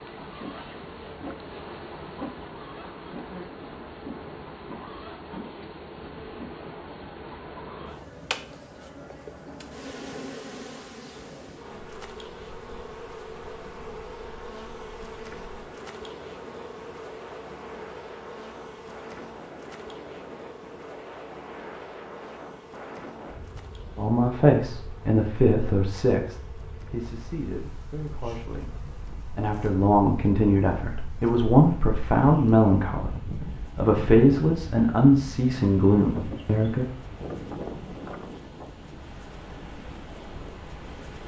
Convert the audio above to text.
On my face. In the 5th or 6th, he succeeded very partially, and after long continued effort. It was one of profound melancholy, of a phaseless and unceasing gloom. America